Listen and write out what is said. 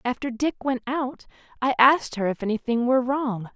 After Dick went out, I asked her if anything were wrong.